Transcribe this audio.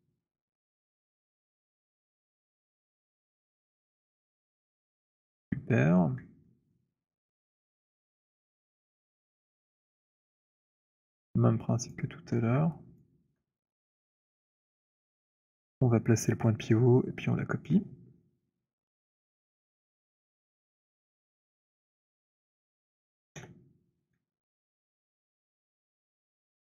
Super. Même principe que tout à l'heure. On va placer le point de pivot et puis on la copie.